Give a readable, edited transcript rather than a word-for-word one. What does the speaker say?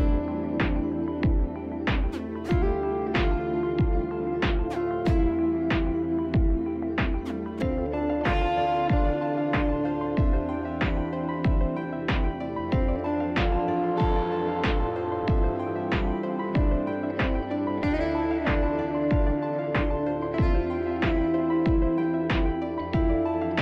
(no speech)